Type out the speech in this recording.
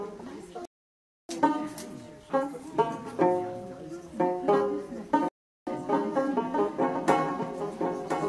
(no speech)